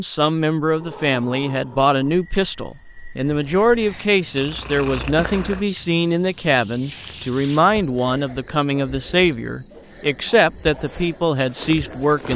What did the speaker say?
some member of the family had bought a new pistol. In the majority of cases, there was nothing to be seen in the cabin to remind one of the coming of the Savior, except that the people had ceased work